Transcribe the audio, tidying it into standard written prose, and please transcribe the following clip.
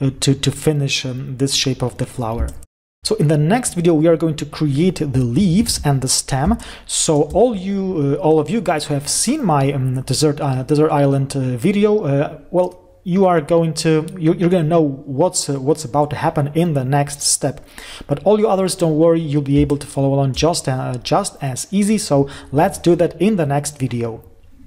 to finish this shape of the flower. So in the next video, we are going to create the leaves and the stem. So all of you guys who have seen my desert island video, well, you're gonna know what's about to happen in the next step. But all you others, don't worry, you'll be able to follow along just as easy. So let's do that in the next video.